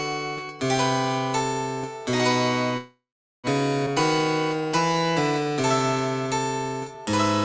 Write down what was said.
(no speech)